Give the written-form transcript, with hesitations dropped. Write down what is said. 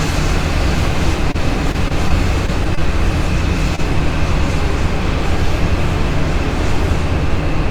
(no speech)